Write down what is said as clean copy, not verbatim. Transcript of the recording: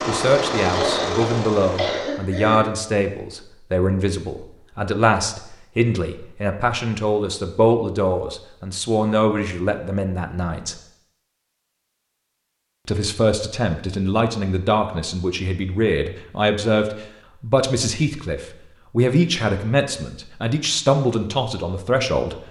We searched the house, above and below, and the yard and stables. They were invisible. And at last, Hindley, in a passion, told us to bolt the doors, and swore nobody should let them in that night. Of his first attempt at enlightening the darkness in which he had been reared, I observed, "But, Mrs. Heathcliff, we have each had a commencement, and each stumbled and tottered on the threshold.